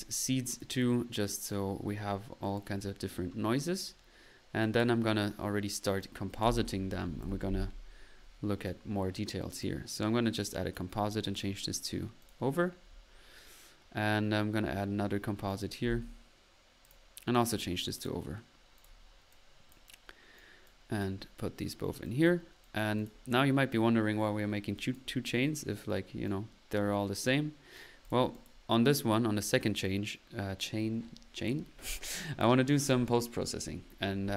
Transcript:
seeds too, just so we have all kinds of different noises. And then I'm gonna already start compositing them, and we're gonna look at more details here. So I'm gonna just add a composite and change this to over. And I'm gonna add another composite here and also change this to over. And put these both in here. And now you might be wondering why we're making two chains if, like, you know, they're all the same. Well, on this one, on the second chain, I want to do some post-processing, and